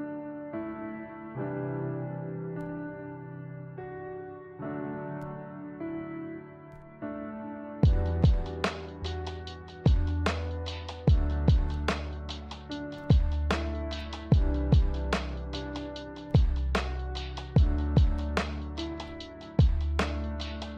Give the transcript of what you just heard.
(no speech)